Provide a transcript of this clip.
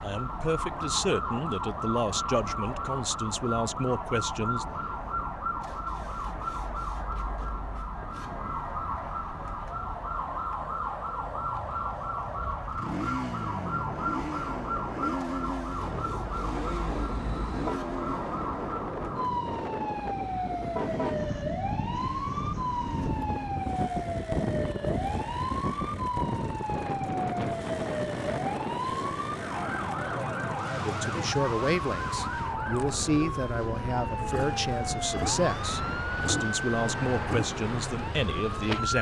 I am perfectly certain that at the Last Judgment, Constance will ask more questions. To the shorter wavelengths, you will see that I will have a fair chance of success. Constance will ask more questions than any of the examiners.